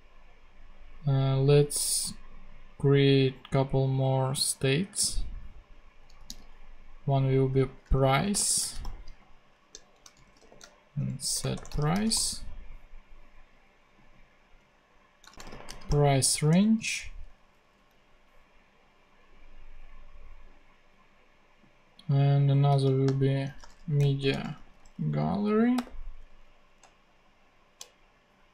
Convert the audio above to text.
Let's create a couple more states. One will be price and set price. Price range. And another will be media gallery.